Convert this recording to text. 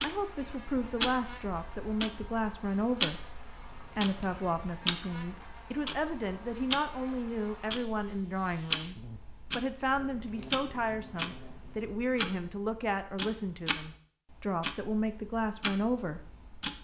I hope this will prove the last drop that will make the glass run over, Anna Pavlovna continued. It was evident that he not only knew everyone in the drawing room, but had found them to be so tiresome that it wearied him to look at or listen to them. Drop that will make the glass run over.